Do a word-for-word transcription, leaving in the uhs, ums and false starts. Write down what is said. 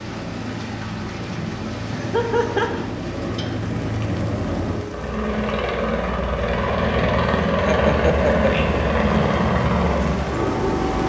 (no speech)